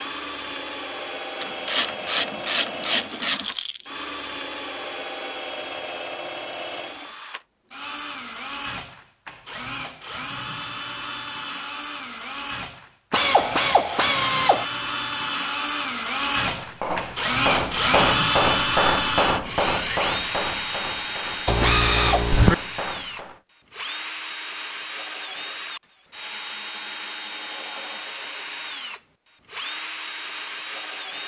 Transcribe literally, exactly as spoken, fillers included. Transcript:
(no speech)